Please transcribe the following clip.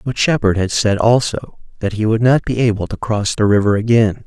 But Shepard had said also that he would not be able to cross the river again.